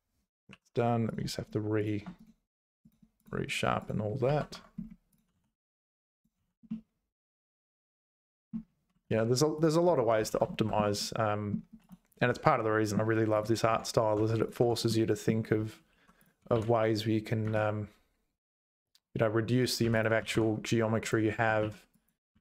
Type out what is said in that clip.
It's done. We just have to resharpen all that. Yeah, there's a lot of ways to optimize, and it's part of the reason I really love this art style, is that it forces you to think of ways where you can, you know, reduce the amount of actual geometry you have